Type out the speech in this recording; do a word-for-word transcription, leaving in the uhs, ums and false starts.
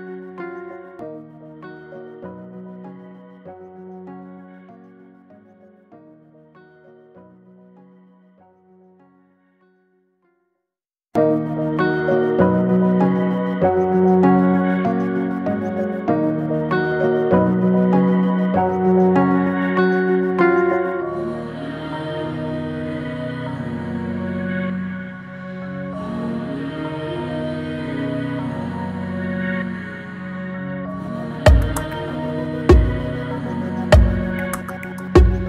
(no speech)